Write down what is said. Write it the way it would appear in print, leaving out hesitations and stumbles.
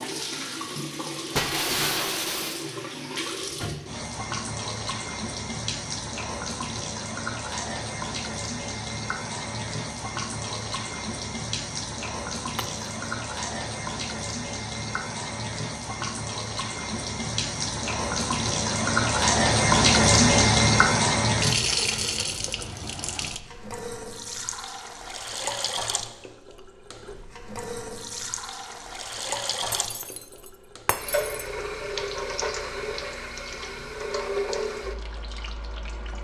(no speech)